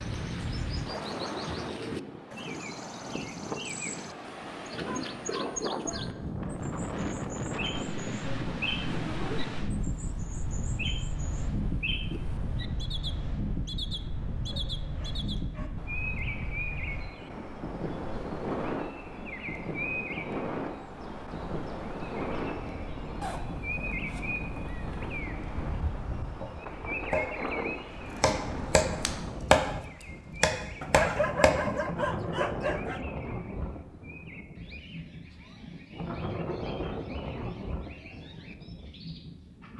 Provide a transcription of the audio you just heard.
(no speech)